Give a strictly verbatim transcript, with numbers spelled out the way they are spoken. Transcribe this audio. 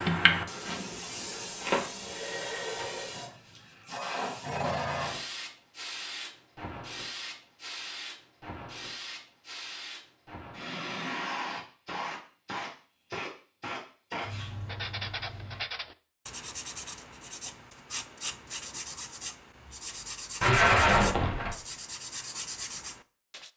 (no speech)